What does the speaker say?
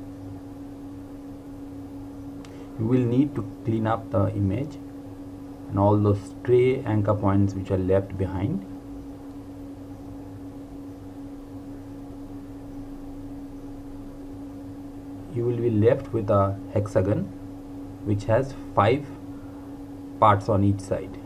You will need to clean up the image and all those stray anchor points which are left behind. You will be left with a hexagon which has 5 parts on each side.